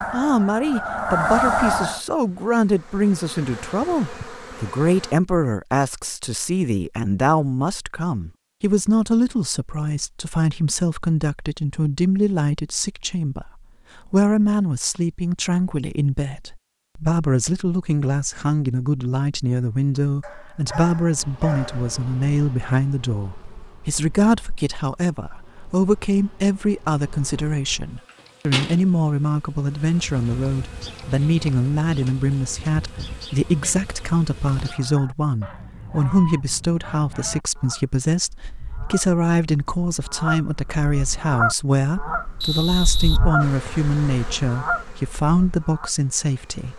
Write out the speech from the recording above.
Ah, Marie, the butter piece is so grand it brings us into trouble. The great emperor asks to see thee, and thou must come. He was not a little surprised to find himself conducted into a dimly lighted sick chamber, where a man was sleeping tranquilly in bed. Barbara's little looking-glass hung in a good light near the window, and Barbara's bonnet was on a nail behind the door. His regard for Kit, however, overcame every other consideration. During any more remarkable adventure on the road than meeting a lad in a brimless hat, the exact counterpart of his old one, on whom he bestowed half the sixpence he possessed, Kit arrived in course of time at the carrier's house, where, to the lasting honour of human nature, he found the box in safety.